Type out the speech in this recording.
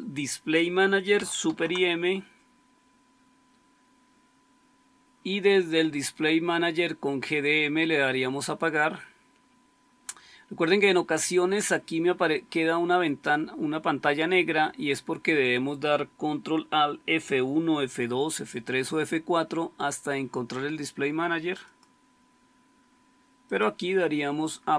Display Manager, Super IM, y desde el Display Manager con GDM le daríamos a apagar. Recuerden que en ocasiones aquí me queda una pantalla negra y es porque debemos dar Control Alt F1, F2, F3 o F4 hasta encontrar el Display Manager. Pero aquí daríamos a